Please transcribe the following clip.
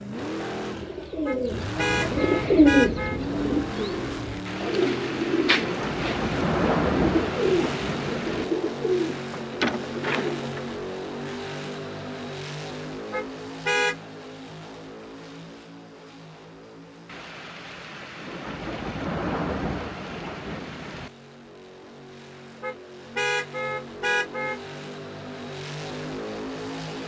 (no speech)